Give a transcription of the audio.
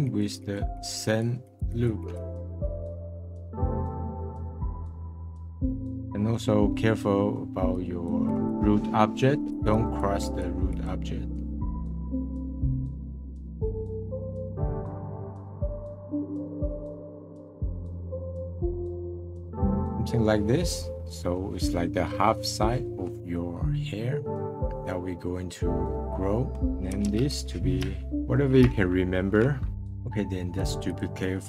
with the same loop. And also careful about your root object. Don't cross the root object. Something like this. So it's like the half side of your hair that we're going to grow. Name this to be whatever you can remember. Okay, then just duplicate